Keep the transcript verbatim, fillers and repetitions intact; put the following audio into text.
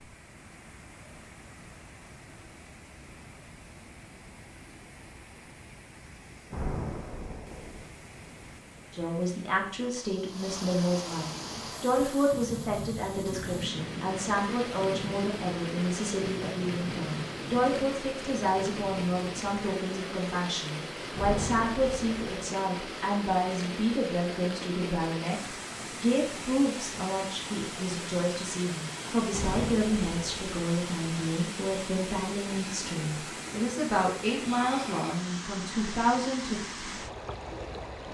Was the actual state of Miss Milner's mind. Dorlford was affected at the description, and Sandford urged more than ever the necessity of leaving town. Dorlford fixed his eyes upon her with some tokens of compassion, while Sandford seemed to exult, and by his repeated reference to the baronet, gave proofs how much he was rejoiced to see him. For beside Derby Heights to go the time being, who had been paddling in the stream. It is about eight miles long, and from two thousand to